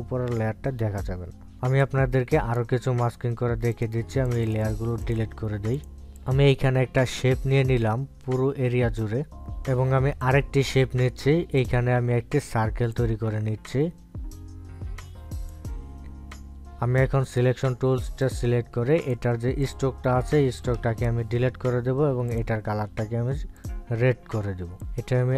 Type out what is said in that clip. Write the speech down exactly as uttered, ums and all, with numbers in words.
উপরের লেয়ারটা দেখা যাবে না। আমি আপনাদেরকে আরও কিছু মাস্কিং করে দেখে দিচ্ছি। আমি এই লেয়ারগুলো ডিলিট করে দিই। আমি এইখানে একটা শেপ নিয়ে নিলাম পুরো এরিয়া জুড়ে, এবং আমি আরেকটি শেপ নিচ্ছি। এইখানে আমি একটি সার্কেল তৈরি করে নিচ্ছি। আমি এখন সিলেকশন টুলসটা সিলেক্ট করে এটার যে স্ট্রোকটা আছে এই স্ট্রোকটাকে আমি ডিলিট করে দেব এবং এটার কালারটাকে আমি রেড করে দেব। এটা আমি